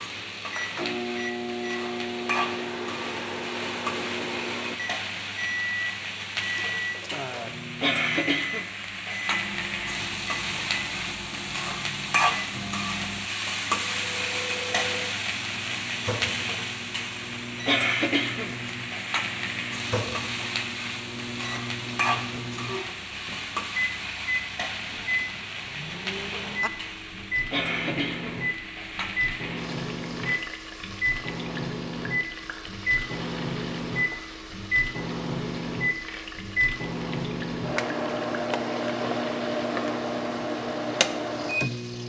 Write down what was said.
(no speech)